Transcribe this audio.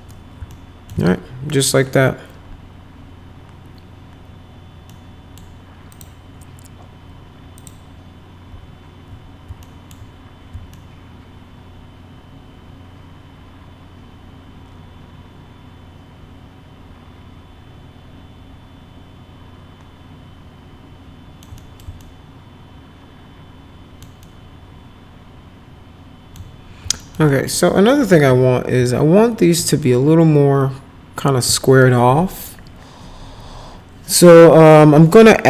All right, just like that. Okay, so another thing I want is I want these to be a little more kind of squared off. So I'm going to